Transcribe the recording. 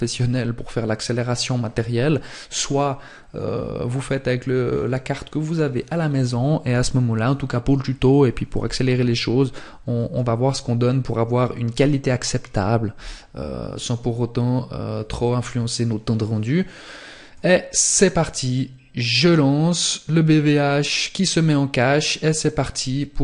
professionnel pour faire l'accélération matérielle, soit vous faites avec la carte que vous avez à la maison, et à ce moment-là, en tout cas pour le tuto et puis pour accélérer les choses, on va voir ce qu'on donne pour avoir une qualité acceptable sans pour autant trop influencer nos temps de rendu. Et c'est parti, je lance le BVH qui se met en cache et c'est parti pour